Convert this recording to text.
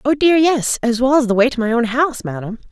"Oh dear, yes, as well as the way to my own house, madam."